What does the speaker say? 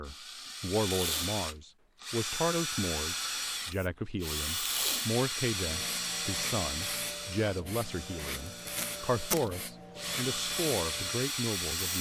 Warlord of Mars, was Tardos Mors, Jeddak of Helium, Mors Khajet, his son, Jed of Lesser Helium, Carthoris, and a score of the great nobles of the